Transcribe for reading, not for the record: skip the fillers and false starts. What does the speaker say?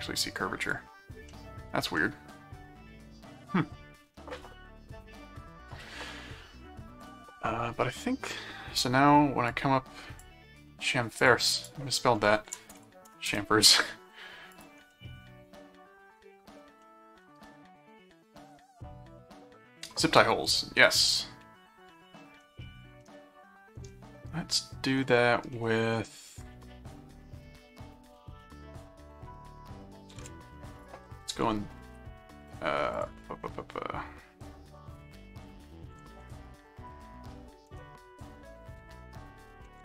actually see curvature. That's weird. But I think... So now, when I come up... Chamfers. I misspelled that. Chamfers. Zip tie holes. Yes. Let's do that with... Let's go in...